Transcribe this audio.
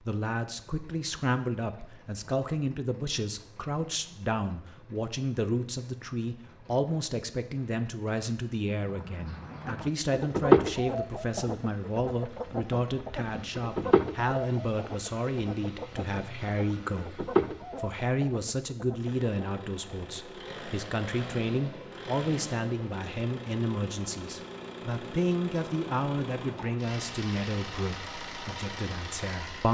The lads quickly scrambled up and, skulking into the bushes, crouched down, watching the roots of the tree, almost expecting them to rise into the air again. "At least I didn't try to shave the professor with my revolver," retorted Tad sharply. Hal and Bert were sorry indeed to have Harry go, for Harry was such a good leader in outdoor sports, his country training always standing by him in emergencies. "But think of the hour that would bring us to Meadow Brook," objected Aunt Sarah.